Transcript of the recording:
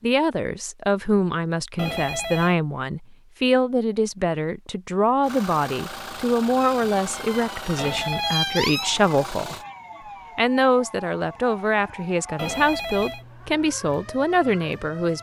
The others, of whom I must confess that I am one, feel that it is better to draw the body to a more or less erect position after each shovelful, and those that are left over after he has got his house built can be sold to another neighbor who has